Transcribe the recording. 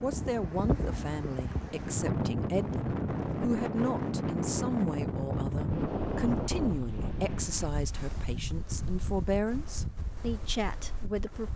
Was there one of the family, excepting Edna, who had not, in some way or other, continually exercised her patience and forbearance? They chat with the